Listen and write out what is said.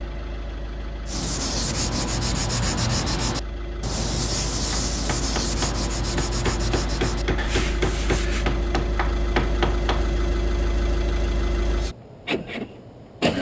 (no speech)